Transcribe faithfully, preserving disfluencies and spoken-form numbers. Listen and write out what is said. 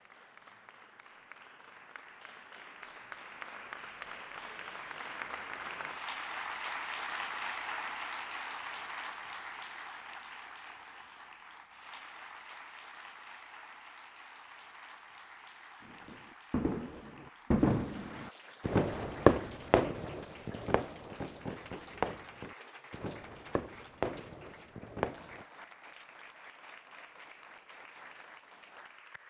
(no speech)